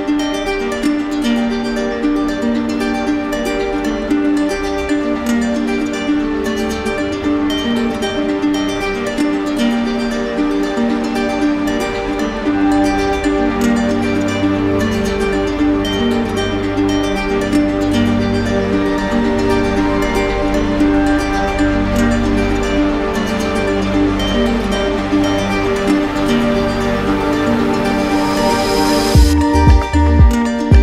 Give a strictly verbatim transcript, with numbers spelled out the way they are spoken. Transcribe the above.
(no speech)